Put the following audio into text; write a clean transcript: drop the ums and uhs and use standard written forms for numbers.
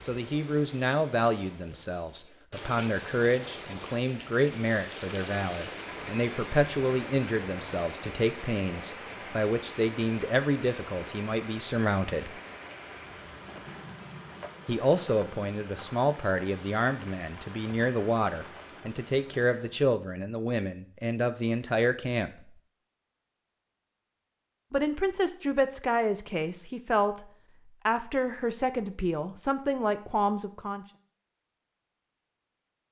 So the Hebrews now valued themselves upon their courage and claimed great merit for their valor, and they perpetually injured themselves to take pains by which they deemed every difficulty might be surmounted. He also appointed a small party of the armed men to be near the water, and to take care of the children and the women and of the entire camp. But in Princess Drubetskaya's case, he felt, after her second appeal, something like qualms of conscience.